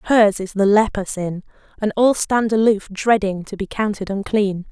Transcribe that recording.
Hers is the leper sin, and all stand aloof, dreading to be counted unclean.